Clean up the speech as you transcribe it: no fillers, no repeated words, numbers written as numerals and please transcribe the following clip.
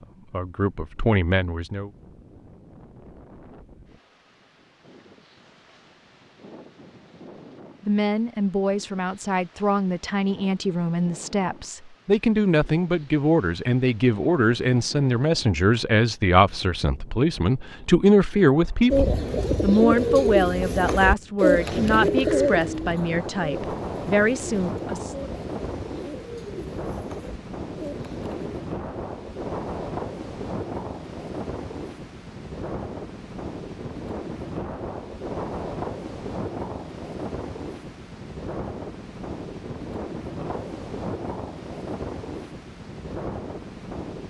a group of 20 men was no... The men and boys from outside throng the tiny anteroom and the steps. They can do nothing but give orders, and they give orders and send their messengers, as the officer sent the policeman, to interfere with people. The mournful wailing of that last word cannot be expressed by mere type. Very soon,